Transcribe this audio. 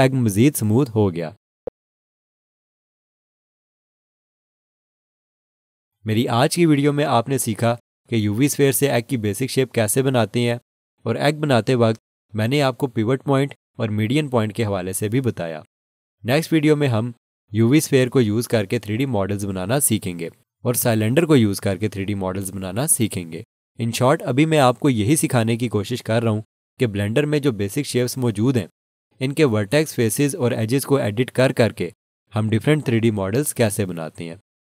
Egg मज़ीद smooth हो गया। मेरी आज की वीडियो में आपने सीखा कि यूवी स्फीयर से एग की बेसिक शेप कैसे बनाते हैं और एग बनाते वक्त मैंने आपको पिवट पॉइंट और मीडियन पॉइंट के हवाले से भी बताया। नेक्स्ट वीडियो में हम यूवी स्फीयर को यूज़ करके 3D मॉडल्स बनाना सीखेंगे और साइलेंडर को यूज़ करके 3D मॉडल्स बनाना सीखेंगे। इन शॉर्ट अभी मैं आपको यही सिखाने की कोशिश कर रहा हूँ कि ब्लेंडर में जो बेसिक शेप्स मौजूद हैं इनके वर्टेक्स, फेसेस और एजेस को एडिट करके हम डिफरेंट 3D मॉडल्स कैसे बनाते हैं।